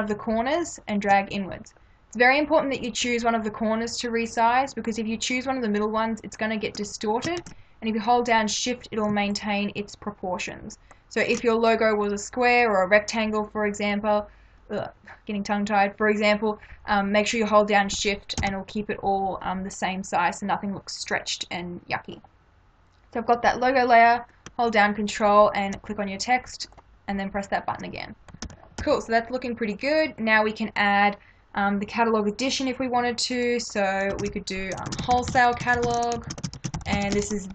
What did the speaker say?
of the corners and drag inwards. It's very important that you choose one of the corners to resize, because if you choose one of the middle ones, it's going to get distorted, and if you hold down Shift, it'll maintain its proportions. So if your logo was a square or a rectangle, for example, getting tongue-tied, for example, make sure you hold down Shift and it'll keep it all the same size so nothing looks stretched and yucky. So I've got that logo layer, hold down Control and click on your text, and then press that button again. Cool, so that's looking pretty good. Now we can add the catalog edition if we wanted to, so we could do wholesale catalog, and this is